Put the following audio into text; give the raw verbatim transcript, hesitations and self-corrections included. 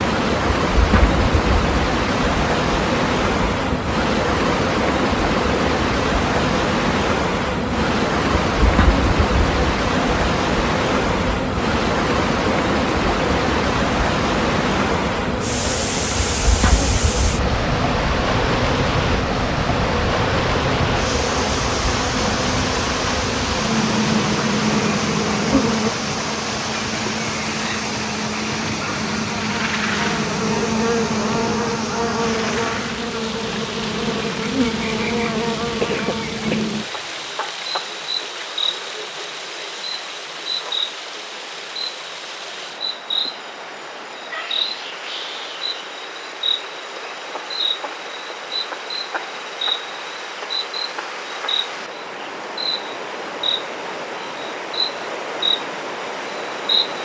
(no speech)